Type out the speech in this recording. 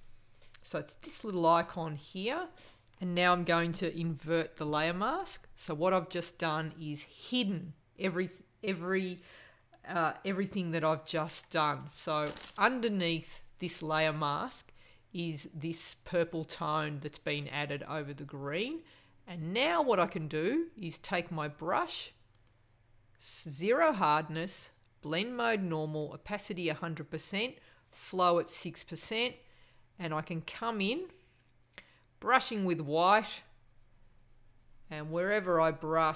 So it's this little icon here. And now I'm going to invert the layer mask. So what I've just done is hidden everything that I've just done. So underneath this layer mask is this purple tone that's been added over the green. And now what I can do is take my brush, 0 hardness, blend mode normal, opacity 100%, flow at 6%, and I can come in, brushing with white, and wherever I brush,